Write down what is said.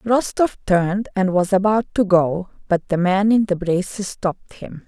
Rostov turned and was about to go, but the man in the braces stopped him.